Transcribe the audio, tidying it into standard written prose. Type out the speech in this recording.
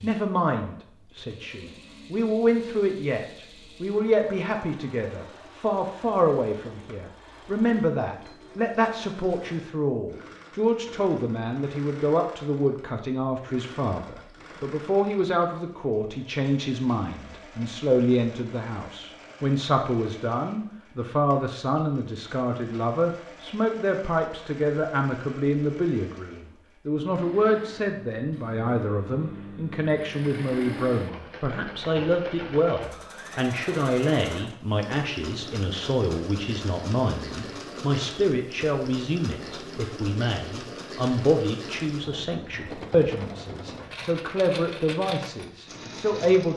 "Never mind," said she. "We will win through it yet. We will yet be happy together, far, far away from here. Remember that. Let that support you through all." George told the man that he would go up to the wood cutting after his father, but before he was out of the court he changed his mind and slowly entered the house. When supper was done, the father, son and the discarded lover smoked their pipes together amicably in the billiard room. There was not a word said then by either of them in connection with Marie Bromar. "Perhaps I loved it well, and should I lay my ashes in a soil which is not mine, my spirit shall resume it, if we may, unbodied choose a sanctuary." Urgencies, so clever at devices, so able